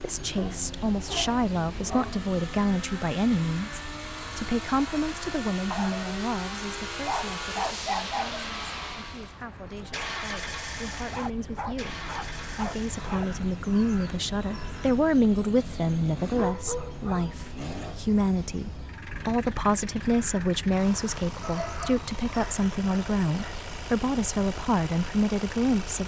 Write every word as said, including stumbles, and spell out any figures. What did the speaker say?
This chaste, almost shy love is not devoid of gallantry by any means. To pay compliments to the woman whom a man loves is the first method of bestowing feelings, and he is half audacious to doubt it. Your heart remains with you. You gaze upon it in the gloom with a shudder. There were mingled with them, nevertheless, life, humanity, all the positiveness of which Marius was capable. Stooped to pick up something on the ground. Her bodice fell apart and permitted a glimpse of